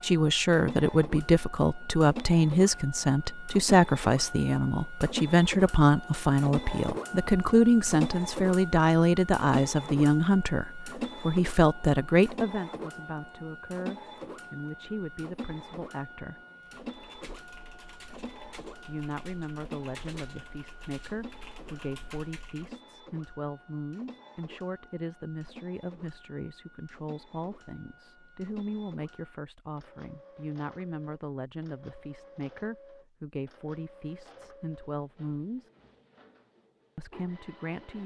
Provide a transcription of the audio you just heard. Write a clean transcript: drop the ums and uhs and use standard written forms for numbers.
She was sure that it would be difficult to obtain his consent to sacrifice the animal, but she ventured upon a final appeal. The concluding sentence fairly dilated the eyes of the young hunter, for he felt that a great event was about to occur in which he would be the principal actor. Do you not remember the legend of the feast maker who gave 40 feasts in 12 moons? In short, it is the mystery of mysteries who controls all things, to whom you will make your first offering. Do you not remember the legend of the feast maker who gave 40 feasts in 12 moons? Ask him to grant to you